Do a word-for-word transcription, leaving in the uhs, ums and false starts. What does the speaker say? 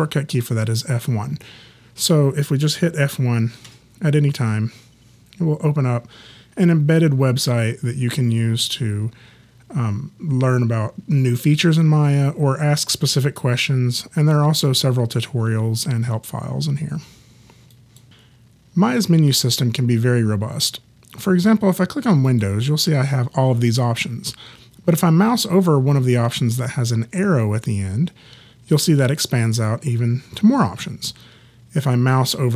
shortcut key for that is F one. So if we just hit F one at any time, it will open up an embedded website that you can use to um, learn about new features in Maya or ask specific questions. And there are also several tutorials and help files in here. Maya's menu system can be very robust. For example, if I click on Windows, you'll see I have all of these options. But if I mouse over one of the options that has an arrow at the end, you'll see that expands out even to more options. If I mouse over